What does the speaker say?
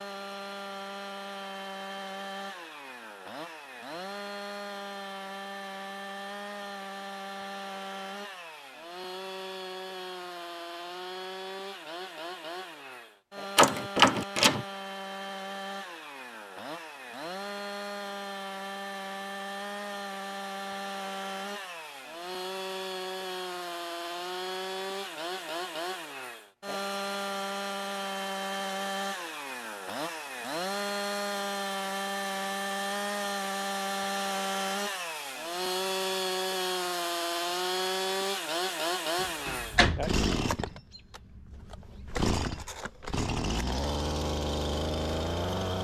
(no speech)